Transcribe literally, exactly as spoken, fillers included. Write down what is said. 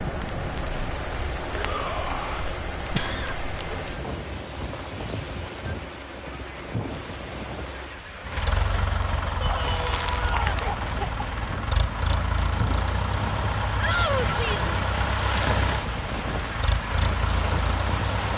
(no speech)